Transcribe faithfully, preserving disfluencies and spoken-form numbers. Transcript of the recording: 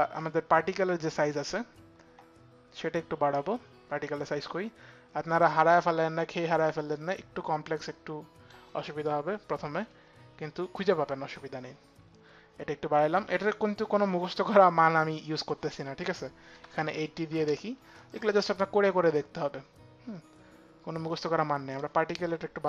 আমাদের পার্টিকেলের যে সাইজ আছে সেটা একটু বাড়াবো। পার্টিকেলের সাইজ কই, আপনারা হারায় ফেলেন না, খেয়ে হারায় ফেললেন না, একটু কমপ্লেক্স, একটু অসুবিধা হবে প্রথমে, কিন্তু খুঁজে পাবেন, অসুবিধা নেই। এটা একটু বাড়াইলাম। এটার কিন্তু কোনো মুখস্থ করা মান আমি ইউজ করতেছি না, ঠিক আছে। এখানে এইটটি দিয়ে দেখি, এগুলো জাস্ট আপনার করে করে দেখতে হবে, হুম, কোনো মুখস্থ করা মান নেই। আমরা পার্টিকেল এটা একটু